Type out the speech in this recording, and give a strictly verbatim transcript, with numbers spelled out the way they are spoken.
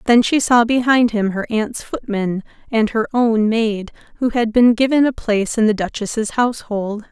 Then she saw behind him her aunt's footman and her own maid, who had been given a place in the Duchess's household.